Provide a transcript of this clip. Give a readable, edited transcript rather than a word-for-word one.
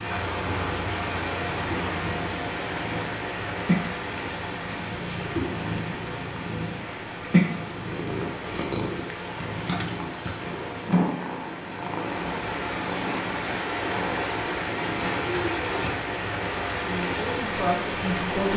Gosto